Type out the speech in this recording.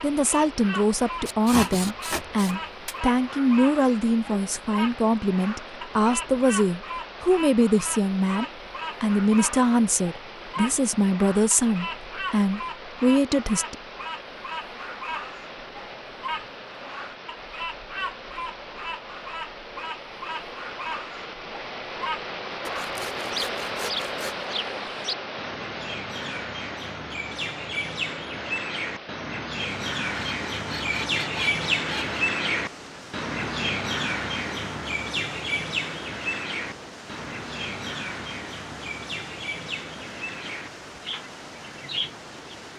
Then the Sultan rose up to honor them and, thanking Nur al-Din for his fine compliment, asked the Wazir, "Who may be this young man?" And the minister answered, "This is my brother's son," and related his